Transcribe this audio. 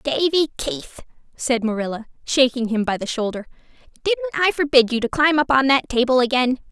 "Davy Keith," said Marilla, shaking him by the shoulder, "didn't I forbid you to climb up on that table again?